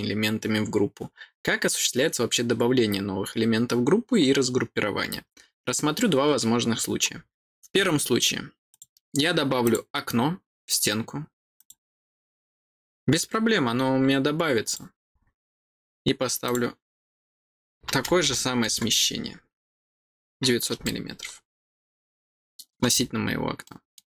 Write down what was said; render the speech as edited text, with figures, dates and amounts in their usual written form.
элементами в группу. Как осуществляется вообще добавление новых элементов в группу и разгруппирование? Рассмотрю два возможных случая. В первом случае я добавлю окно в стенку. Без проблем, оно у меня добавится. И поставлю такое же самое смещение. 900 мм. Относительно моего окна.